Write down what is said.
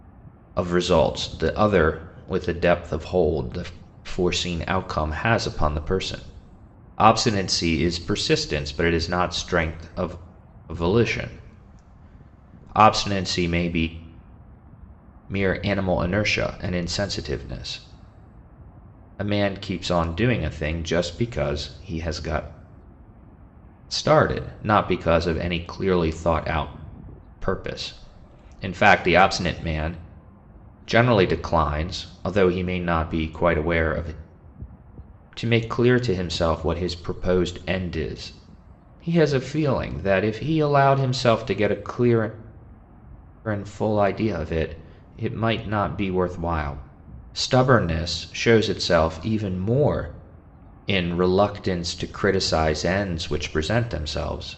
of results, the other with the depth of hold the foreseen outcome has upon the person. Obstinacy is persistence, but it is not strength of volition. Obstinacy may be mere animal inertia and insensitiveness. A man keeps on doing a thing just because he has got started, not because of any clearly thought out purpose. In fact, the obstinate man generally declines, although he may not be quite aware of it, to make clear to himself what his proposed end is. He has a feeling that if he allowed himself to get a clear and full idea of it, it might not be worthwhile. Stubbornness shows itself even more in reluctance to criticize ends which present themselves.